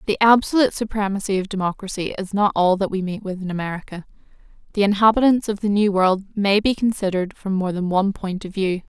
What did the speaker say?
The absolute supremacy of democracy is not all that we meet with in America. The inhabitants of the New World may be considered from more than one point of view.